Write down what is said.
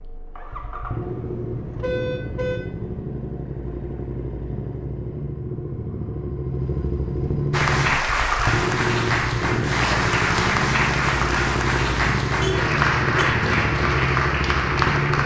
(no speech)